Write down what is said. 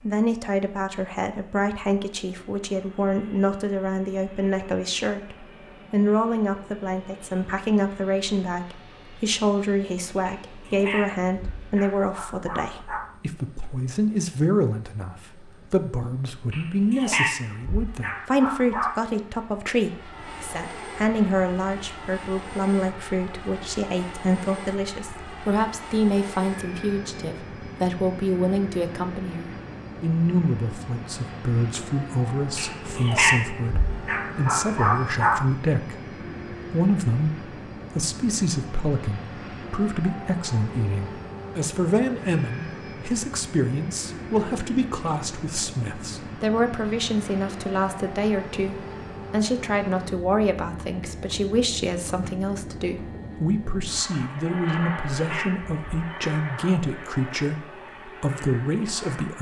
Then he tied about her head a bright handkerchief which he had worn knotted around the open neck of his shirt, and rolling up the blankets and packing up the ration bag, he shouldered his swag, gave her a hand, and they were off for the day. If the poison is virulent enough, the barbs wouldn't be necessary, would they? Fine fruit, got it top of tree, he said, handing her a large purple plum-like fruit which she ate and thought delicious. Perhaps thee may find some fugitive that will be willing to accompany her. Innumerable flights of birds flew over us from the southward, and several were shot from the deck. One of them, a species of pelican, proved to be excellent eating. As for Van Emmen, his experience will have to be classed with Smith's. There were provisions enough to last a day or two, and she tried not to worry about things, but she wished she had something else to do. We perceived that it was in the possession of a gigantic creature of the race of the